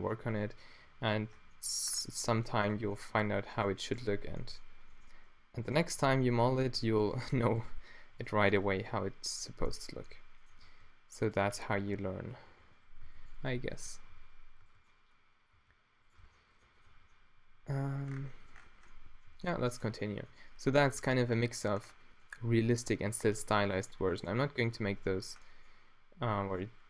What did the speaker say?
work on it, and sometime you'll find out how it should look, and the next time you model it, you'll know it right away how it's supposed to look. So that's how you learn, I guess. Yeah, let's continue. So that's kind of a mix of realistic and still stylized version. I'm not going to make those where